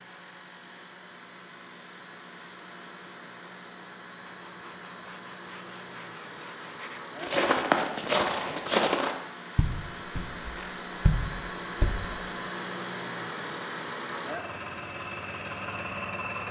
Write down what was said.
(no speech)